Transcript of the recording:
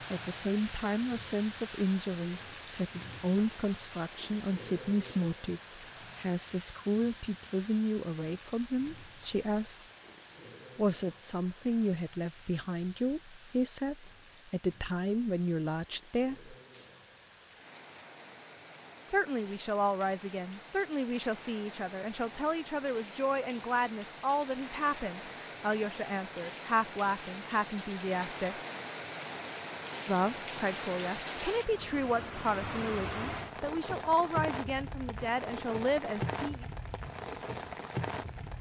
At the same time, her sense of injury had its own construction on Sydney's motive. Has his cruelty driven you away from him? She asked. Was it something you had left behind you? He said, at the time when you lodged there? Certainly we shall all rise again. Certainly we shall see each other, and shall tell each other with joy and gladness all that has happened, Alyosha answered, half laughing, half enthusiastic. Zav, cried Kolya, can it be true what's taught us in religion, that we shall all rise again from the dead and shall live and see